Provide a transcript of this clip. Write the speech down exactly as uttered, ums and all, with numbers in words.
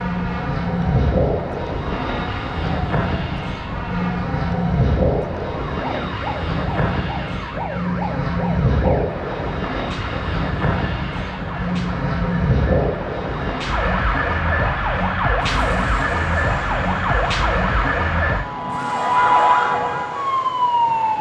(no speech)